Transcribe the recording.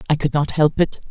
I could not help it.